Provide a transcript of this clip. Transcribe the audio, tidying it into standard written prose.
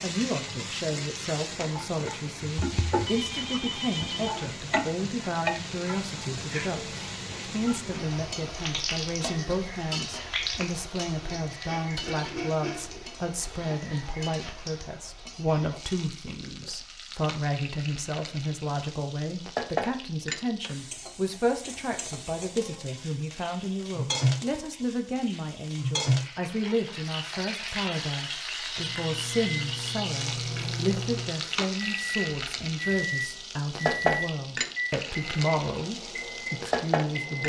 A new object showing itself on the solitary scene instantly became an object of all-devouring curiosity to the ducks. They instantly met the attempt by raising both hands and displaying a pair of darned black gloves outspread in polite protest. One of two things, thought Raggy to himself in his logical way. The captain's attention was first attracted by the visitor whom he found in the room. Let us live again, my angel, as we lived in our first paradise, before sin and sorrow lifted their flaming swords and drove us out into the world. But to tomorrow, excuse the